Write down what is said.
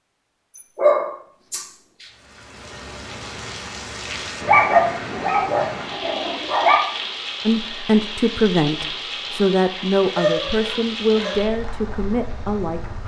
And to prevent, so that no other person will dare to commit a like